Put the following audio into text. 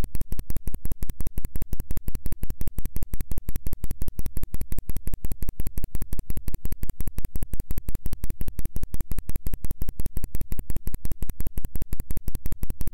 (no speech)